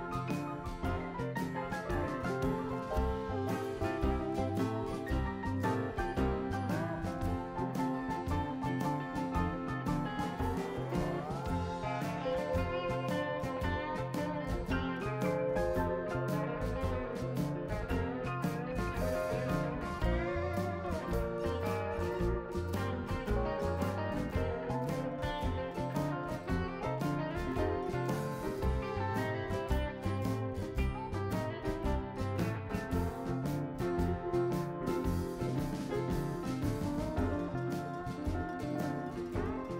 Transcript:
(no speech)